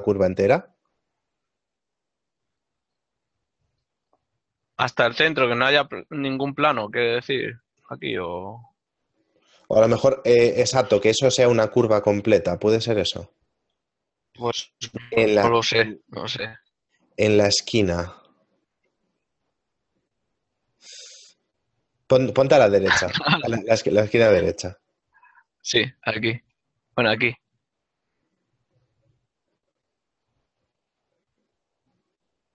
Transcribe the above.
curva entera? Hasta el centro, que no haya ningún plano, ¿qué decir? Aquí o a lo mejor, exacto, que eso sea una curva completa, ¿puede ser eso? Pues no lo sé, no sé. En la esquina. Ponte a la derecha, la esquina derecha. Sí, aquí. Bueno, aquí.